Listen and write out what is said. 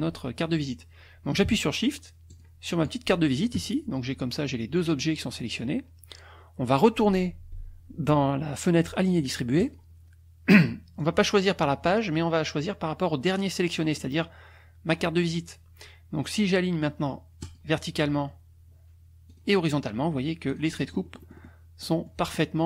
notre carte de visite. Donc j'appuie sur Shift, sur ma petite carte de visite ici, donc j'ai comme ça, j'ai les deux objets qui sont sélectionnés. On va retourner dans la fenêtre aligner distribuer. On va pas choisir par la page, mais on va choisir par rapport au dernier sélectionné, c'est-à-dire ma carte de visite. Donc si j'aligne maintenant verticalement et horizontalement, vous voyez que les traits de coupe sont parfaitement